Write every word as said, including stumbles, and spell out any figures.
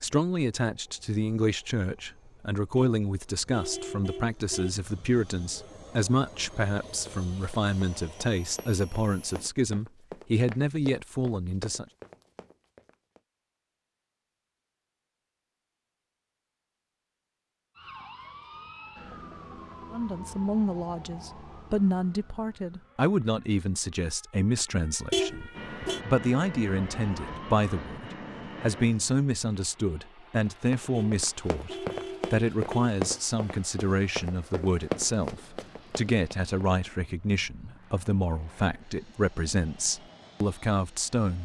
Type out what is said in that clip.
Strongly attached to the English Church, and recoiling with disgust from the practices of the Puritans, as much, perhaps, from refinement of taste as abhorrence of schism, he had never yet fallen into such abundance among the lodges, but none departed. I would not even suggest a mistranslation, but the idea intended by the word has been so misunderstood and therefore mistaught that it requires some consideration of the word itself to get at a right recognition of the moral fact it represents. Of carved stone